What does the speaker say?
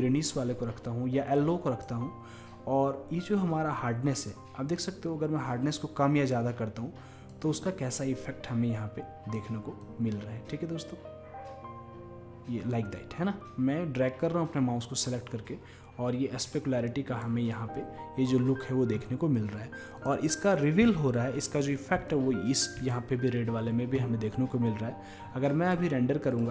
Greenish वाले को रखता हूँ या येलो को रखता हूँ। और ये जो हमारा हार्डनेस है, आप देख सकते हो अगर मैं हार्डनेस को कम या ज़्यादा करता हूँ तो उसका कैसा इफेक्ट हमें यहाँ पे देखने को मिल रहा है। ठीक है दोस्तों, ये लाइक दैट है ना। मैं ड्रैग कर रहा हूँ अपने माउस को सेलेक्ट करके और ये स्पेकुलरिटी का हमें यहाँ पे ये जो लुक है वो देखने को मिल रहा है और इसका रिवील हो रहा है। इसका जो इफेक्ट है वो इस यहाँ पे भी रेड वाले में भी हमें देखने को मिल रहा है। अगर मैं अभी रेंडर करूँगा